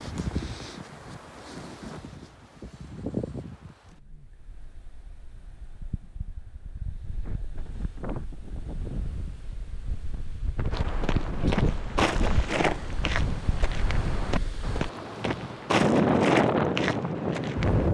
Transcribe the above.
(no speech)